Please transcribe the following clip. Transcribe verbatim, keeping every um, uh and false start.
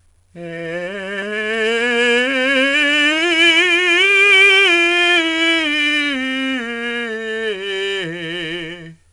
(no speech)